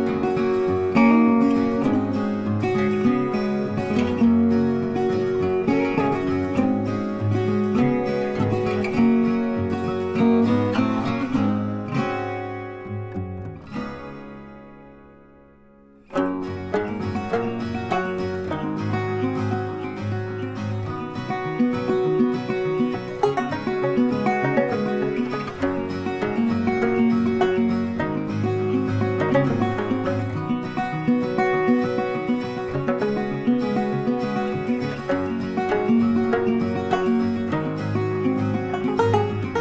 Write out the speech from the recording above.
(no speech)